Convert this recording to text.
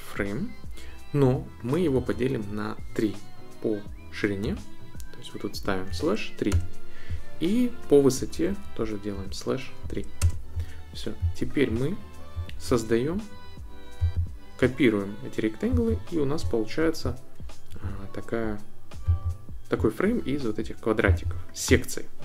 фрейм, но мы его поделим на 3 по ширине, то есть вот тут ставим слэш 3, и по высоте тоже делаем слэш 3. Все, теперь мы создаем, копируем эти ректанглы, и у нас получается такой фрейм из вот этих квадратиков, секций.